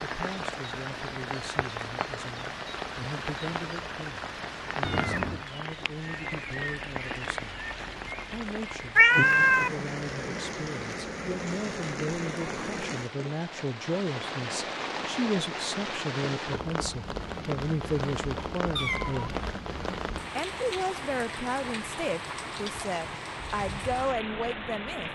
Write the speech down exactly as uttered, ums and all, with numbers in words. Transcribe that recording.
The past was rapidly receding, that was all. They had begun to look good, and Bessie that wanted only to be buried out of her sight. How nature, after the life of experience, yet more than variable crushing of her natural joyousness, she was exceptionally apprehensive when anything was required of her. And he was very proud and stiff, who said, I'd go and wake them in.